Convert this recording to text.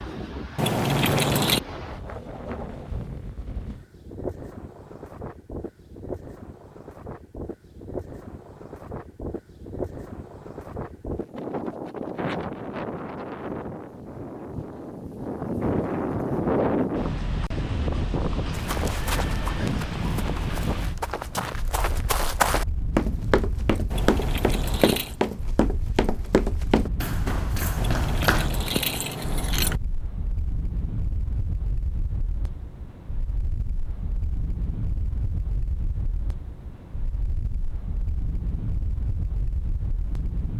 (no speech)